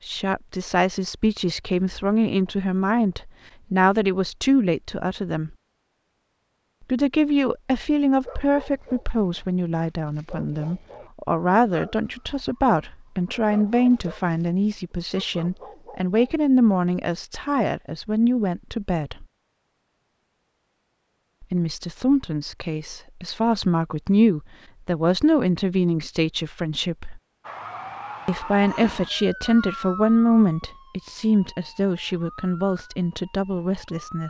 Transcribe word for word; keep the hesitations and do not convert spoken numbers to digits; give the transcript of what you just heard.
Sharp, decisive speeches came thronging into her mind, now that it was too late to utter them. Do they give you a feeling of perfect repose when you lie down upon them? Or rather, don't you toss about, and try in vain to find an easy position, and waken in the morning as tired as when you went to bed? In Mister Thornton's case, as far as Margaret knew, there was no intervening stage of friendship. If by an effort she attended for one moment, it seemed as though she were convulsed into double restlessness.